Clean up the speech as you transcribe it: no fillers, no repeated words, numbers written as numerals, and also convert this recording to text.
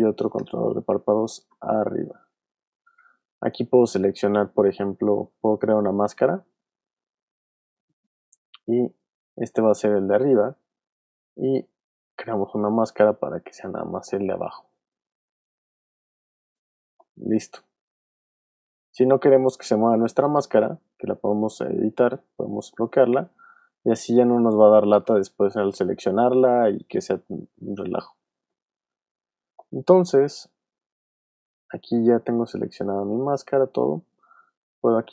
y otro controlador de párpados arriba. Aquí puedo seleccionar, por ejemplo, puedo crear una máscara y este va a ser el de arriba y creamos una máscara para que sea nada más el de abajo. Listo. Si no queremos que se mueva nuestra máscara, que la podemos editar, podemos bloquearla y así ya no nos va a dar lata después al seleccionarla y que sea un relajo. Entonces, aquí ya tengo seleccionada mi máscara, todo. Puedo aquí